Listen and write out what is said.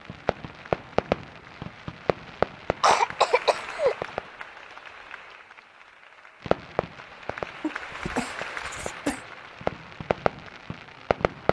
(no speech)